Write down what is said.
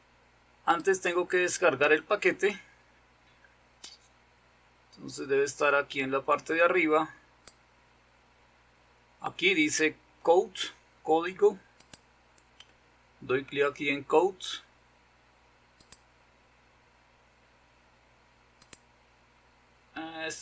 Antes tengo que descargar el paquete. Entonces debe estar aquí en la parte de arriba. Aquí dice Code, código. Doy clic aquí en Code.